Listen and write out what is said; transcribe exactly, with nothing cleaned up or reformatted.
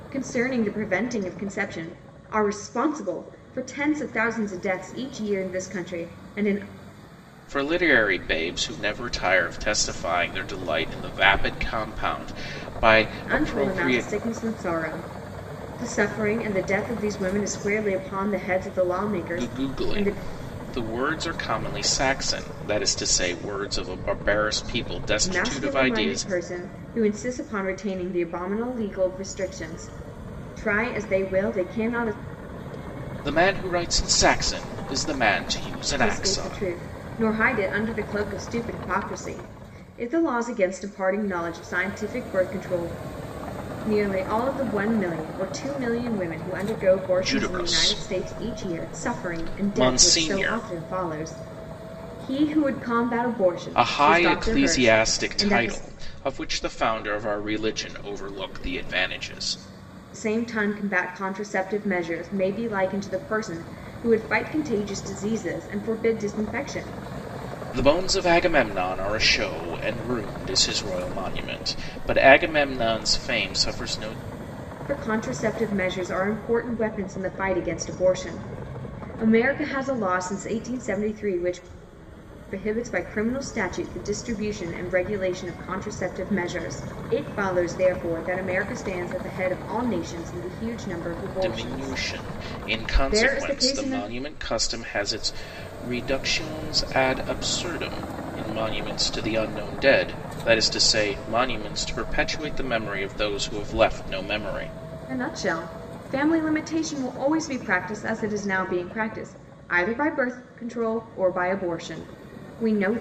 concerning the preventing of conception are responsible for tens of thousands of deaths each year in this country and in For literary babes who never tire of testifying their delight in the vapid compound by untold amounts of sickness and sorrow. The suffering and the death of these women is squarely upon the heads of the lawmakers. The Googling. The, the words are commonly Saxon, that is to say, words of a barbarous people destitute of ideas. Person who insists upon retaining the abominable legal restrictions. Try as they will, they cannot. The man who writes in Saxon is the man to use an axe on. The truth, nor hide it under the cloak of stupid hypocrisy. If the laws against imparting knowledge of scientific birth control, nearly all of the one million or two million women who undergo abortions in the United States each year, suffering and death which so often follows. He who would combat abortion, a high ecclesiastic title, of which the founder of our religion overlooked the advantages. At the same time, combat contraceptive measures may be likened to the person who would fight contagious diseases and forbid disinfection. The bones of Agamemnon are a show, and ruined is his royal monument. But Agamemnon's fame suffers no... For contraceptive measures are important weapons in the fight against abortion. America has a law since eighteen seventy-three which prohibits by criminal statute the distribution and regulation of contraceptive measures. It follows, therefore, that America stands at the head of all nations in the huge number of abortions. Diminution. In consequence, the, the monument custom has its reductions ad absurdum in monuments to the unknown dead, that is to say, monuments to perpetuate the memory of those who have left no memory. In a nutshell, family limitation will always be practiced as it is now being practiced, either by birth control or by abortion. We know